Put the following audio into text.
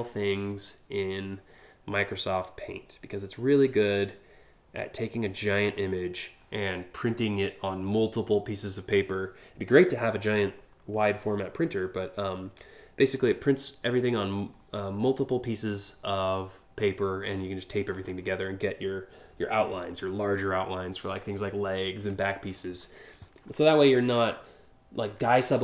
things in Microsoft Paint because it's really good at taking a giant image and printing it on multiple pieces of paper. It'd be great to have a giant wide format printer, but basically it prints everything on multiple pieces of paper, and you can just tape everything together and get your outlines, your larger outlines for like things like legs and back pieces. So that way you're not like dye subbing